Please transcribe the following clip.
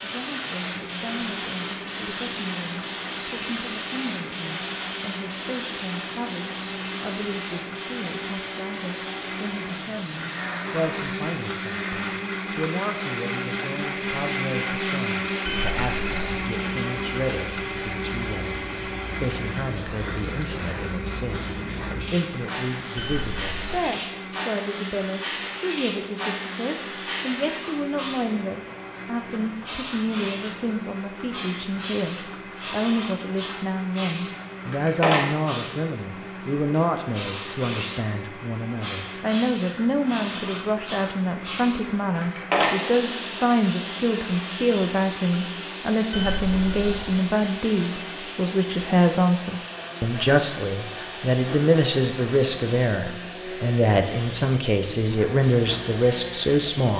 Exactly, exactly. Definitely. Cognitive assembly and his first-hand ability to create much damage than he determined. Self-refinement, then. He announced that he was going to calibrate the sun to ask it to get things ready for the true day, placing Hanukkah over the infinite and extent, and infinitely divisible. Fair, fair, Isabella. We hear what your sister says, and yes, you will not mind that I've been taking nearly ever since on my feet reaching here. I only got a lisp now and then. And as I am not a criminal, we were not made to understand one another. I know that no man could have rushed out in that frantic manner, with those signs of guilt and fear about him, unless he had been engaged in a bad deed, was Richard Hare's answer. And justly, that it diminishes the risk of error, and that in some cases it renders the risk so small